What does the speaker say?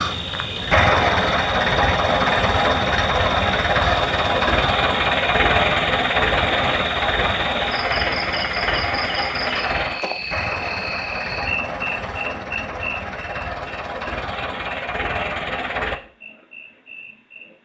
(no speech)